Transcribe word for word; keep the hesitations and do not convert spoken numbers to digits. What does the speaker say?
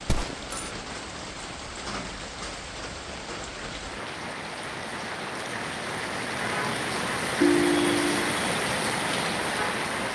(no speech)